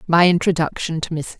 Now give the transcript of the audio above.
My introduction to Miss